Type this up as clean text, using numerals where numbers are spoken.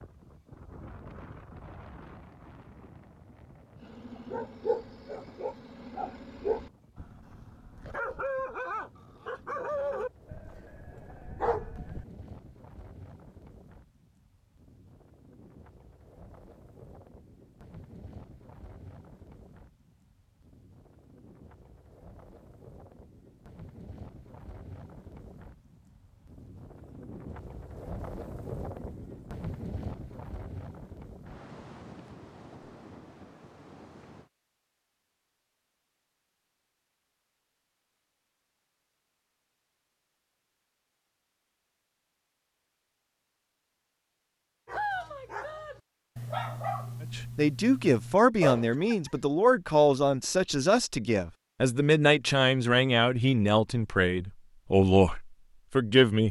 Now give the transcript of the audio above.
They do give far beyond their means, but the Lord calls on such as us to give. As the midnight chimes rang out, he knelt and prayed, "O Lord, forgive me,